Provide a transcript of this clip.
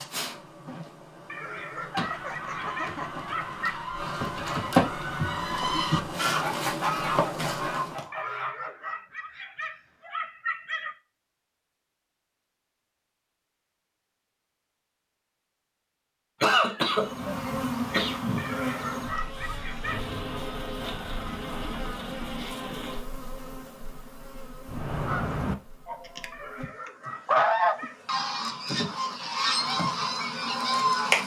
(no speech)